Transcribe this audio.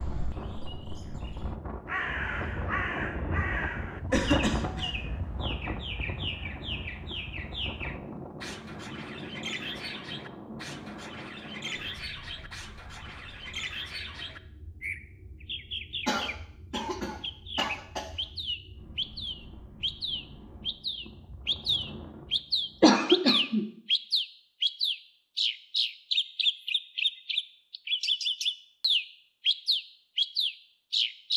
(no speech)